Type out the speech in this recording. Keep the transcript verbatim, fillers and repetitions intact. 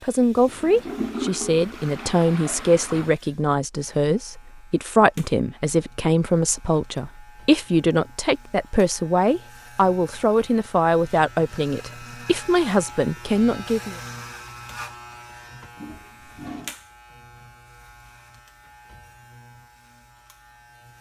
"Cousin Godfrey?" she said, in a tone he scarcely recognised as hers. It frightened him, as if it came from a sepulchre. "If you do not take that purse away, I will throw it in the fire without opening it. If my husband cannot give me..."